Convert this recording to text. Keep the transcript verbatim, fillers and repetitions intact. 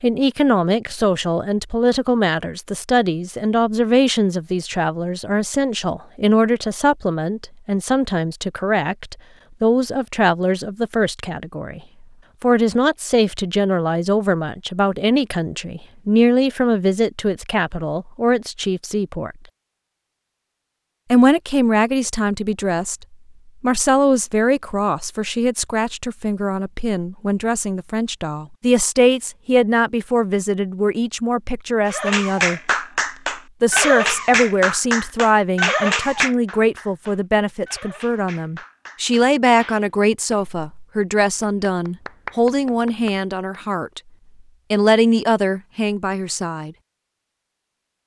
In economic, social, and political matters, the studies and observations of these travelers are essential in order to supplement, and sometimes to correct, those of travelers of the first category. For it is not safe to generalize overmuch about any country, merely from a visit to its capital or its chief seaport. And when it came Raggedy's time to be dressed, Marcella was very cross, for she had scratched her finger on a pin when dressing the French doll. The estates he had not before visited were each more picturesque than the other. The serfs everywhere seemed thriving and touchingly grateful for the benefits conferred on them. She lay back on a great sofa, her dress undone, holding one hand on her heart, and letting the other hang by her side.